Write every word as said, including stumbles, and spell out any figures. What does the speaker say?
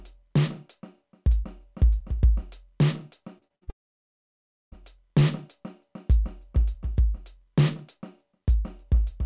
(no speech)